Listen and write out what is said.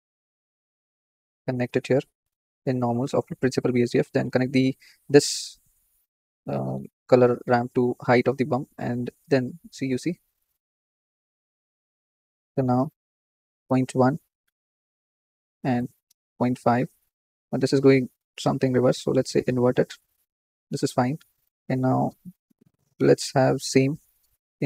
connect it here in normals of principal BSDF, then connect this color ramp to height of the bump, and then CUC. So now 0.1 and 0.5, but this is going something reverse, so let's say invert it. This is fine. And now let's have same